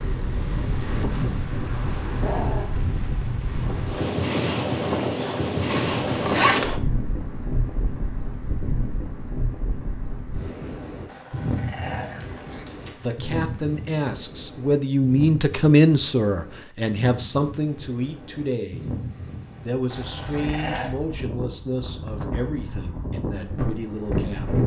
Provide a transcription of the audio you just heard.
The captain asks whether you mean to come in, sir, and have something to eat today. There was a strange motionlessness of everything in that pretty little cabin.